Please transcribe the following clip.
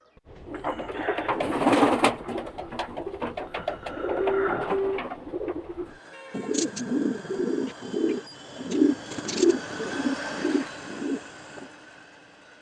(no speech)